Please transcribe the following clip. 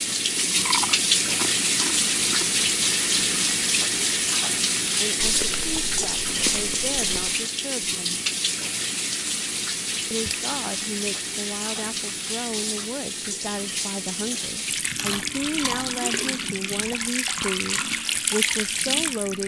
And as the tree slept, they dared not disturb him. It is God who makes the wild apples grow in the wood to satisfy the hungry, and he now led me to one of these trees, which was so loaded